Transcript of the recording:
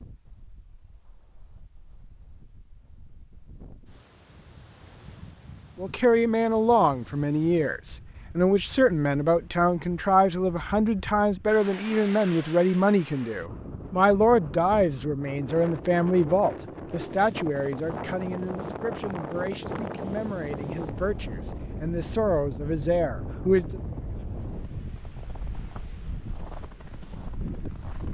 will carry a man along for many years, and in which certain men about town contrive to live 100 times better than even men with ready money can do. My Lord Dives' remains are in the family vault. The statuaries are cutting an inscription graciously commemorating his virtues and the sorrows of his heir, who is